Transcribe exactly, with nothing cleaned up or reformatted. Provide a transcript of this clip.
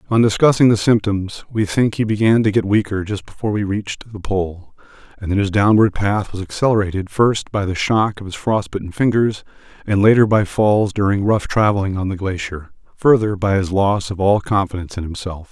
On discussing the symptoms, we think he began to get weaker just before we reached the pole, and then his downward path was accelerated first by the shock of his frostbitten fingers, and later by falls during rough traveling on the glacier, further by his loss of all confidence in himself.